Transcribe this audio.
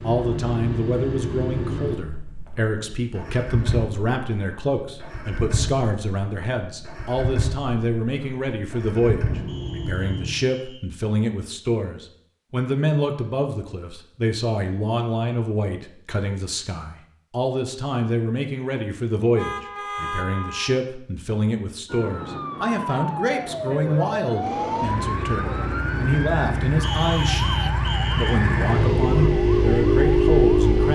All the time, the weather was growing colder. Eric's people kept themselves wrapped in their cloaks and put scarves around their heads. All this time, they were making ready for the voyage, repairing the ship and filling it with stores. When the men looked above the cliffs, they saw a long line of white cutting the sky. All this time, they were making ready for the voyage, repairing the ship and filling it with stores. "I have found grapes growing wild," answered Turtle, and he laughed and his eyes shone. But when you walk upon them, there are great holes and cracks.